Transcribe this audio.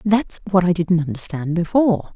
That's what I didn't understand before.